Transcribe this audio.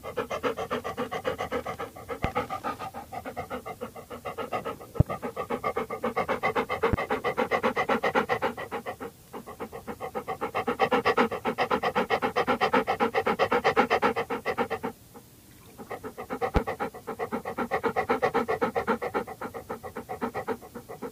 (no speech)